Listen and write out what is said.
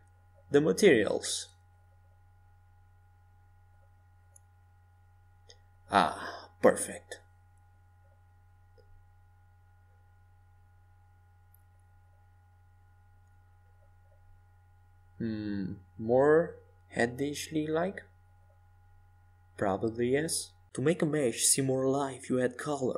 the materials. Ah, perfect. More head digitally like? Probably yes. To make a mesh seem more alive, you add color.